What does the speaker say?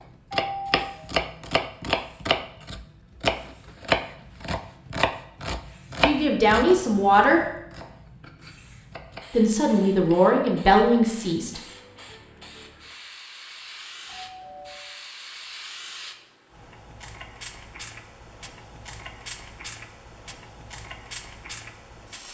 You give Downy some water? Then suddenly the roaring and bellowing ceased.